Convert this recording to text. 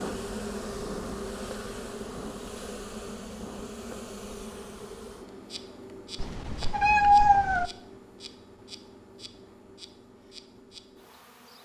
(no speech)